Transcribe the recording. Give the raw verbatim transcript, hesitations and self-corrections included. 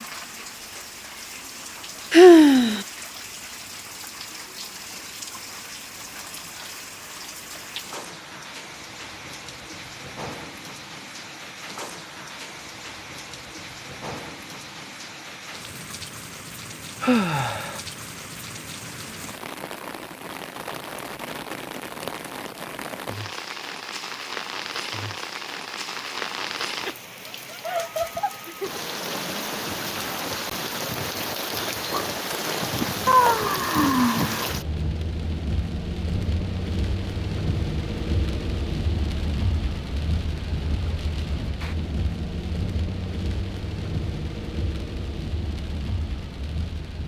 (no speech)